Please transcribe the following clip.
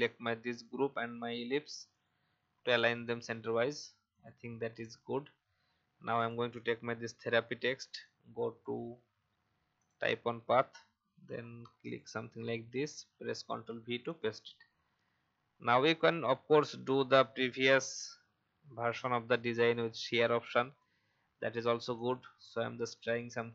select this group and my ellipse to align them center wise. I think that is good. Now I am going to take this therapy text, go to type on path, then click something like this, press Ctrl V to paste it. Now we can of course do the previous version of the design with share option, that is also good. So I am just trying something